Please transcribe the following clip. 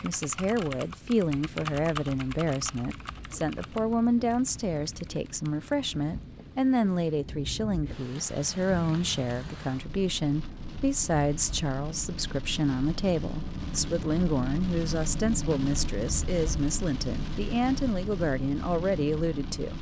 Mrs. Harewood, feeling for her evident embarrassment, sent the poor woman downstairs to take some refreshment, and then laid a 3-shilling piece as her own share of the contribution, besides Charles's subscription, on the table. Miss Wood-Lingorn, whose ostensible mistress is Miss Linton, the aunt and legal guardian already alluded to,